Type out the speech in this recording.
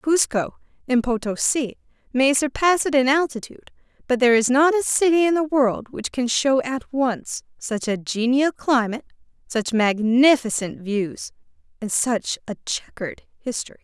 Cusco, in Potosí, may surpass it in altitude, but there is not a city in the world which can show at once such a genial climate, such magnificent views, and such a checkered history.